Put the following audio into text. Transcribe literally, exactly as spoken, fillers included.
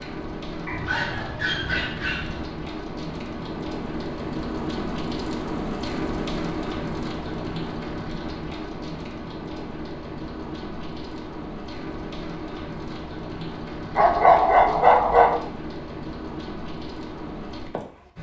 (no speech)